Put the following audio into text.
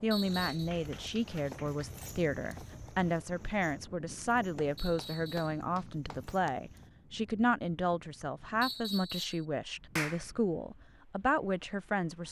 The only matinee that she cared for was the theater, and as her parents were decidedly opposed to her going often to the play, she could not indulge herself half as much as she wished near the school, about which her friends were